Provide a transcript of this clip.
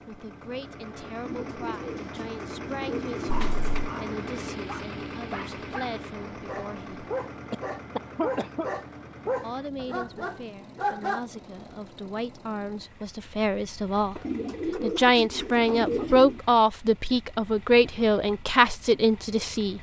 With a great and terrible cry the giant sprang to his feet, and Odysseus and the others fled from before him. All the maidens were fair, but Nausicaa of the white arms was the fairest of all. The giant sprang up, broke off the peak of a great hill, and cast it into the sea.